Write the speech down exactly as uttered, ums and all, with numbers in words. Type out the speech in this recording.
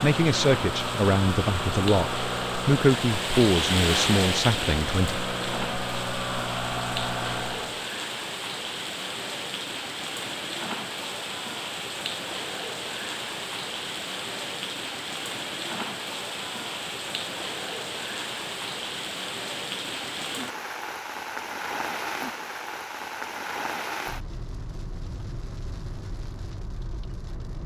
Making a circuit around the back of the rock, Mukoki paused near a small sapling twenty.